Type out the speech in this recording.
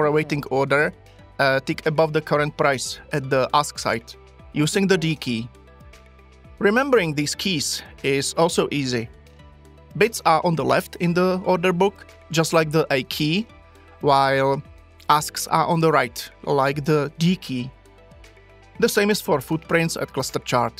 awaiting order, tick above the current price at the ask site using the D key. Remembering these keys is also easy. Bits are on the left in the order book, just like the A key, while asks are on the right, like the D key. The same is for footprints at cluster chart.